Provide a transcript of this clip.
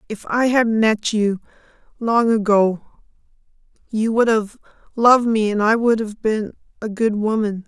if I had met you long ago, you would have loved me and I would have been a good woman.